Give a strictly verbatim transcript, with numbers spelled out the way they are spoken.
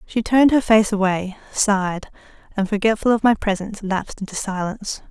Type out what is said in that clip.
She turned her face away, sighed, and forgetful of my presence, lapsed into silence.